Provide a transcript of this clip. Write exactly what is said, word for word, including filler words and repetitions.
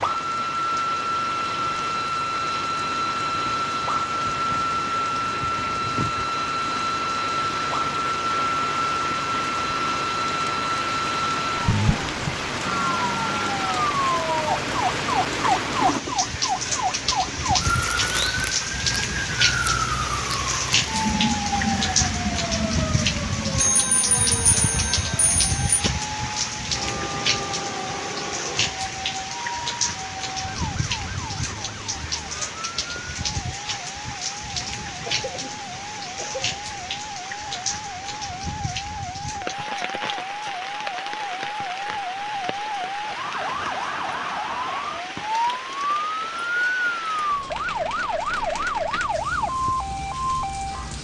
(no speech)